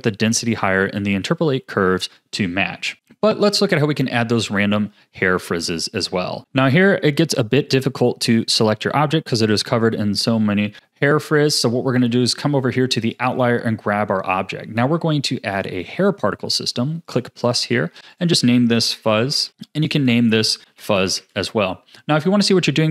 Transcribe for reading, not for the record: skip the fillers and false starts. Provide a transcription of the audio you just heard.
the density higher and the interpolate curves to match. But let's look at how we can add those random hair frizzes as well. Now here it gets a bit difficult to select your object because it is covered in so many hair frizz. So what we're going to do is come over here to the outlier and grab our object. Now we're going to add a hair particle system. Click plus here and just name this fuzz. And you can name this fuzz as well. Now, if you want to see what you're doing